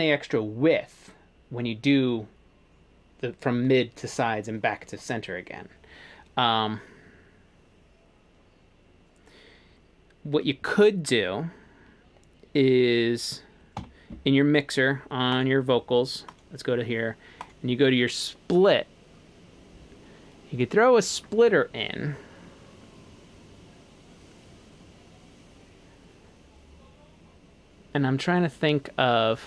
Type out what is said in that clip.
extra width when you do from mid to sides and back to center again. What you could do is in your mixer on your vocals, let's go to here, and you go to your split. You could throw a splitter in. And I'm trying to think of